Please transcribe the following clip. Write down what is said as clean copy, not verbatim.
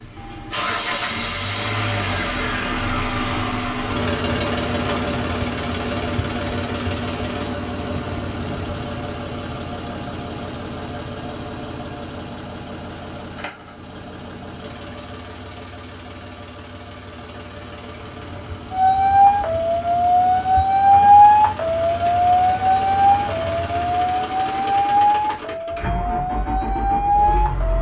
(no speech)